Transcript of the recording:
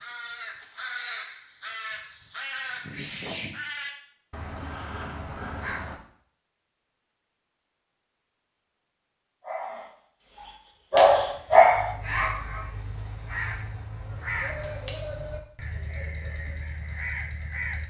(no speech)